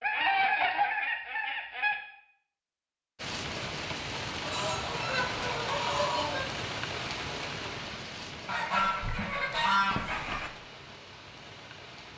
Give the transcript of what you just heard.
(no speech)